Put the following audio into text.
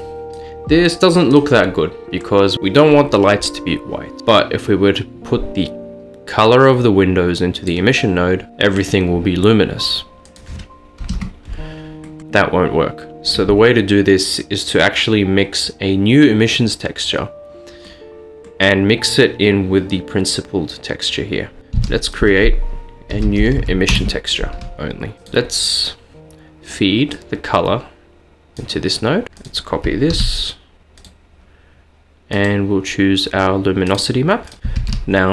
This doesn't look that good because we don't want the lights to be white. But if we were to put the color of the windows into the emission node, everything will be luminous. That won't work. So the way to do this is to actually mix a new emissions texture and mix it in with the principled texture here. Let's create a new emission texture only. Let's feed the color into this node. Let's copy this and we'll choose our luminosity map. Now